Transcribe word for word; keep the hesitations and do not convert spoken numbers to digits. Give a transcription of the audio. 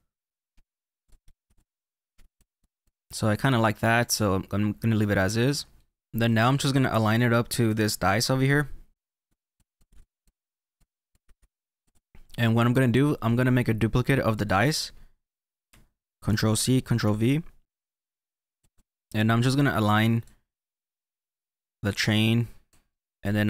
So I kind of like that, so I'm, I'm going to leave it as is. Then now I'm just going to align it up to this dice over here. And what I'm going to do, I'm going to make a duplicate of the dice. Control C, Control V. And I'm just going to align the chain. And then